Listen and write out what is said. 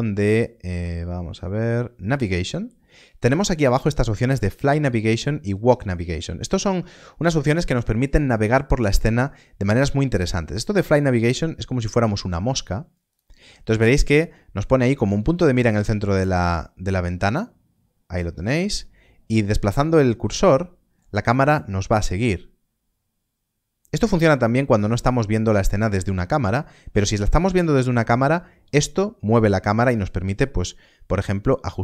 de, vamos a ver, Navigation. Tenemos aquí abajo estas opciones de Fly Navigation y Walk Navigation. Estos son unas opciones que nos permiten navegar por la escena de maneras muy interesantes. Esto de Fly Navigation es como si fuéramos una mosca. Entonces veréis que nos pone ahí como un punto de mira en el centro de la ventana. Ahí lo tenéis. Y desplazando el cursor, la cámara nos va a seguir. Esto funciona también cuando no estamos viendo la escena desde una cámara, pero si la estamos viendo desde una cámara, esto mueve la cámara y nos permite, pues, por ejemplo, ajustar